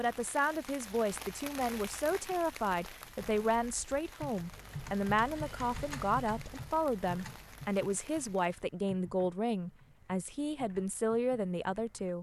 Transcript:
But at the sound of his voice, the two men were so terrified that they ran straight home, and the man in the coffin got up and followed them, and it was his wife that gained the gold ring, as he had been sillier than the other two.